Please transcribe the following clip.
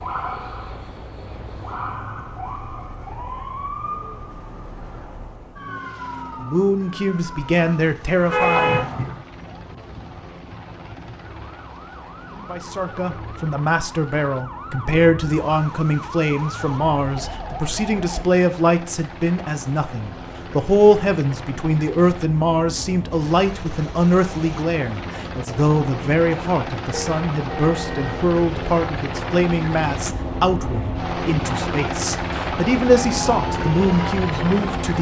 Moon cubes began their terrifying by Sarka from the Master Barrel. Compared to the oncoming flames from Mars, the preceding display of lights had been as nothing. The whole heavens between the Earth and Mars seemed alight with an unearthly glare, as though the very heart of the sun had burst and hurled part of its flaming mass outward into space. But even as he sought, the moon cubes moved to the